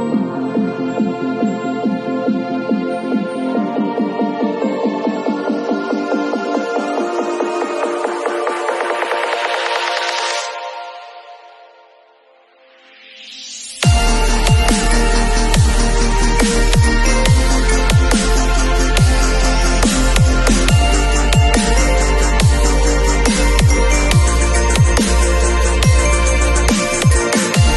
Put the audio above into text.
(no speech)